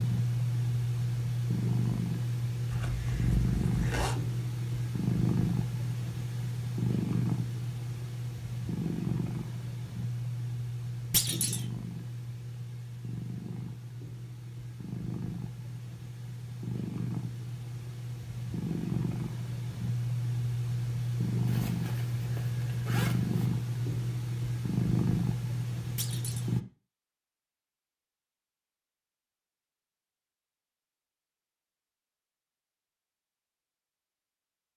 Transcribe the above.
(no speech)